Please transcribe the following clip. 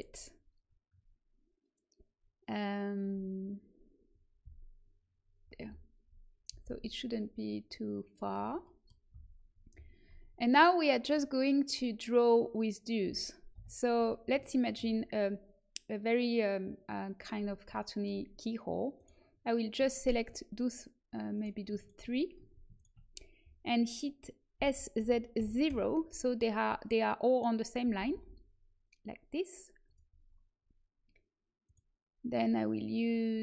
There. So it shouldn't be too far. And now we are just going to draw with dues. So let's imagine a very kind of cartoony keyhole. I will just select those, maybe do 3, and hit SZ0, so they are all on the same line, like this. Then I will use